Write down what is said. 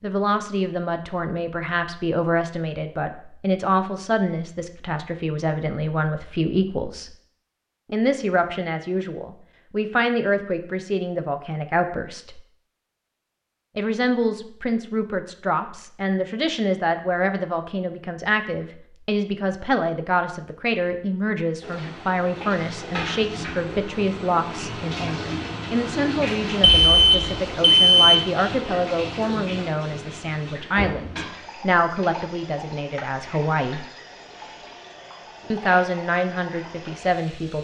The velocity of the mud torrent may perhaps be overestimated, but in its awful suddenness, this catastrophe was evidently one with few equals. In this eruption, as usual, we find the earthquake preceding the volcanic outburst. It resembles Prince Rupert's drops, and the tradition is that wherever the volcano becomes active, it is because Pele, the goddess of the crater, emerges from her fiery furnace and shakes her vitreous locks in anger. In the central region of the North Pacific Ocean lies the archipelago formerly known as the Sandwich Islands, now collectively designated as Hawaii. 2,957 people